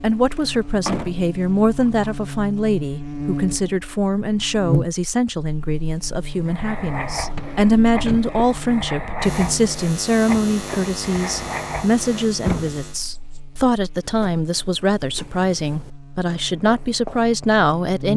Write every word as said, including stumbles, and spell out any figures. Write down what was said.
And what was her present behavior more than that of a fine lady, who considered form and show as essential ingredients of human happiness, and imagined all friendship to consist in ceremony, courtesies, messages, and visits? Thought at the time this was rather surprising, but I should not be surprised now at any